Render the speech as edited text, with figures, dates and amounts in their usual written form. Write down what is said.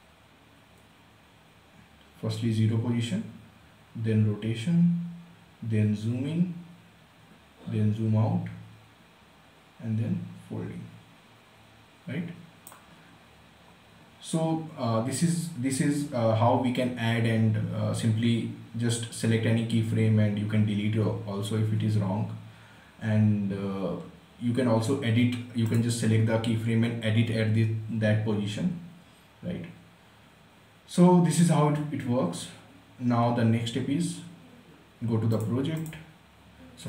Firstly 0 position, then rotation, then zoom in, then zoom out, and then folding, right? So this is how we can add and simply just select any keyframe, and you can delete it also if it is wrong. And you can also edit. You can just select the keyframe and edit at that position, right? So this is how it works. Now the next step is go to the project. So